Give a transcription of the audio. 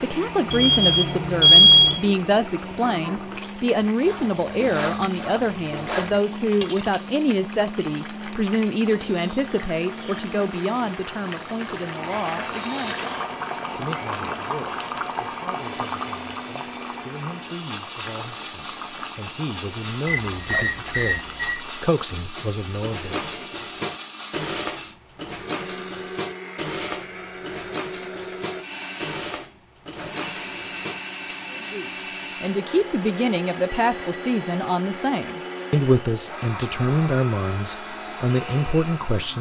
The Catholic reason of this observance being thus explained, the unreasonable error, on the other hand, of those who, without any necessity, presume either to anticipate or to go beyond the term appointed in the law, is next. To make matters worse, his fathers had before mentioned given him free use of all his strength, and he was in no mood to take the chair. Coaxing was of no avail. And to keep the beginning of the Paschal season on the same. With us and determined our minds on the important question